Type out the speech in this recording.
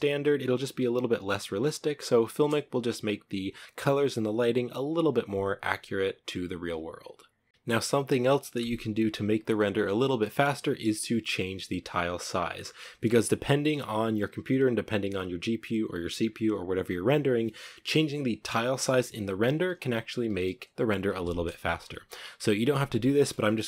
standard, it'll just be a little bit less realistic, so Filmic will just make the colors and the lighting a little bit more accurate to the real world. Now, something else that you can do to make the render a little bit faster is to change the tile size, because depending on your computer and depending on your GPU or your CPU or whatever you're rendering, changing the tile size in the render can actually make the render a little bit faster. So you don't have to do this, but I'm just